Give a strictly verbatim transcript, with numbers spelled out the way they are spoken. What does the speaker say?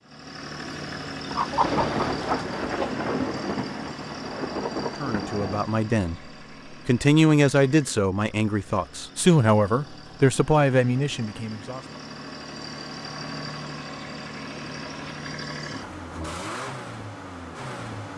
Turn or two about my den, continuing as I did so my angry thoughts. Soon, however, their supply of ammunition became exhausted.